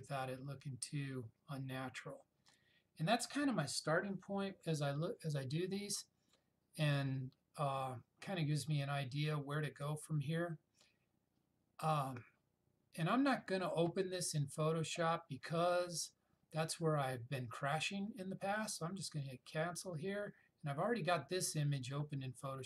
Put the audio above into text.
without it looking too unnatural. And that's kind of my starting point as I do these, and kind of gives me an idea where to go from here. And I'm not going to open this in Photoshop because that's where I've been crashing in the past. So I'm just going to hit cancel here, and I've already got this image open in Photoshop.